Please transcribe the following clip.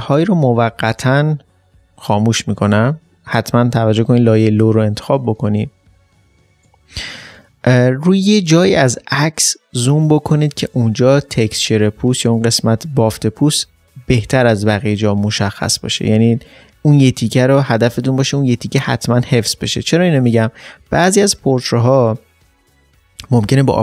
های رو موقتاً خاموش میکنم. حتما توجه کنید لایه لو رو انتخاب بکنید. روی یه جایی از عکس زوم بکنید که اونجا تکسچر پوست یا اون قسمت بافت پوست بهتر از بقیه جا مشخص باشه. یعنی اون یه تیکه رو هدفتون باشه اون یه تیکه حتما حفظ بشه. چرا اینو میگم؟ بعضی از پورتره‌ها ممکنه با